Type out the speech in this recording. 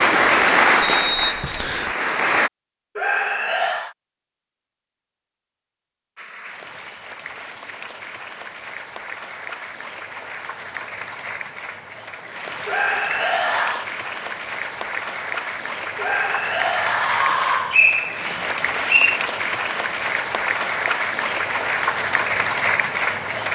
(no speech)